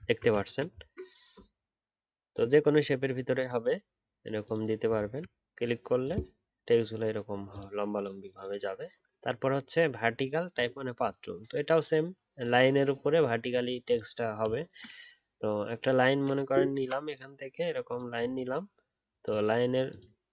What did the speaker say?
দেখতে পাচ্ছেন। তো যে কোনো শেপের ভিতরে হবে, এরকম দিতে পারবেন। ক্লিক করলে টেক্সটগুলো এরকম লম্বালম্বি ভাবে যাবে। তারপর হচ্ছে ভার্টিক্যাল টাইপ মানে পাথরুম। তো এটাও সেম, লাইনের উপরে ভার্টিক্যালি টেক্সটটা হবে। তো একটা লাইন মনে করেন নিলাম, এখান থেকে এরকম লাইন নিলাম। তো লাইনের